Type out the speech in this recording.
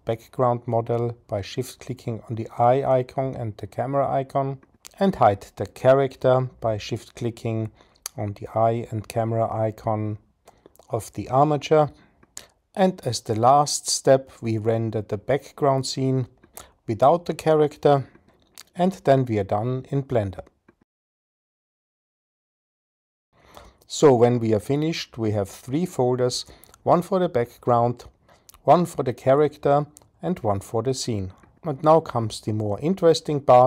background model by shift-clicking on the eye icon and the camera icon, and hide the character by shift-clicking on the eye and camera icon of the armature. And as the last step, we render the background scene without the character, and then we are done in Blender. So when we are finished, we have 3 folders, one for the background, one for the character, and one for the scene. And now comes the more interesting part.